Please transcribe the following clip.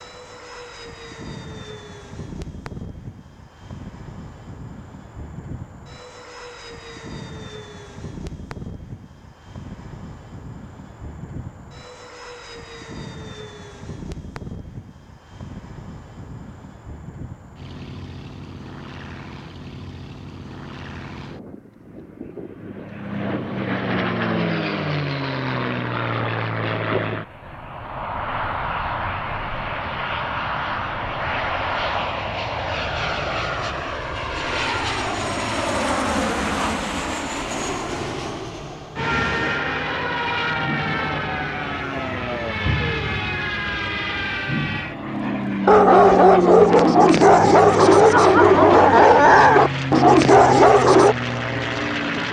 (no speech)